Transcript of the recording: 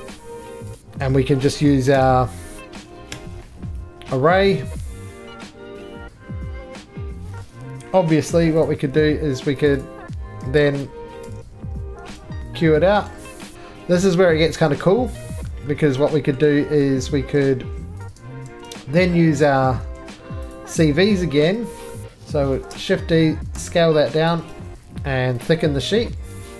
And we can just use our array. Obviously what we could do is we could then queue it out. This is where it gets kind of cool, because what we could do is we could then use our CVs again. So Shift D, scale that down and thicken the sheet.